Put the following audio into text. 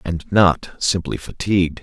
and not simply fatigued.